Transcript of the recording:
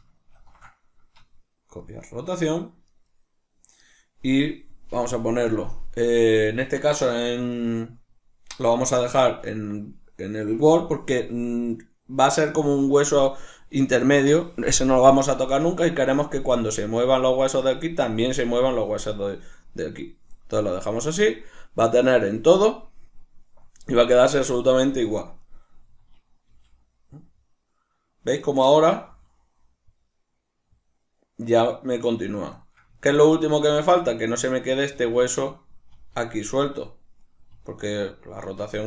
Copiar rotación. Y vamos a ponerlo. En este caso lo vamos a dejar en el Word porque va a ser como un hueso intermedio. Ese no lo vamos a tocar nunca y queremos que cuando se muevan los huesos de aquí también se muevan los huesos de aquí. Entonces lo dejamos así. Va a tener en todo y va a quedarse absolutamente igual. ¿Veis cómo ahora ya me continúa? ¿Qué es lo último que me falta? Que no se me quede este hueso aquí suelto, porque la rotación